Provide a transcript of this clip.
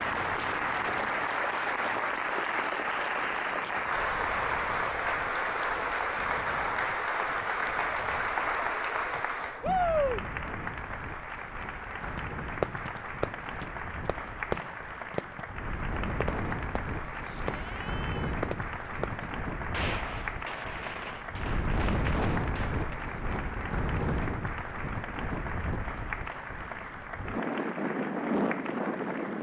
(no speech)